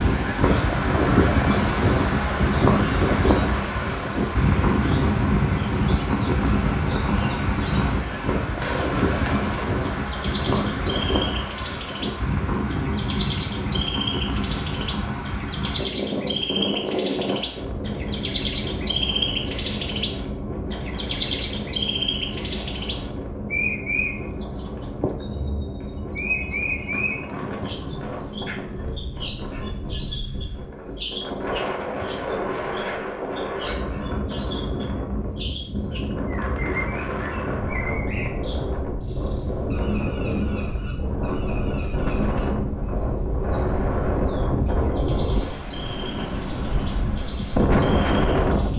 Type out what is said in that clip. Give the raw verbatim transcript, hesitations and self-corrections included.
(no speech)